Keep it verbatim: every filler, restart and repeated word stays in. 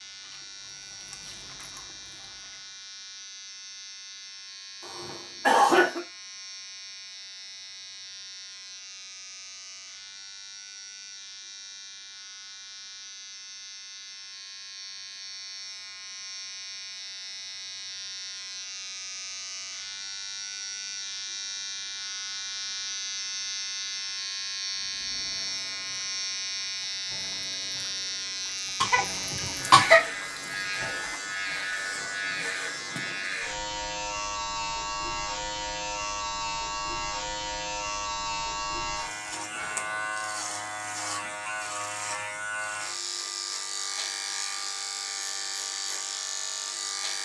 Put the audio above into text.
(no speech)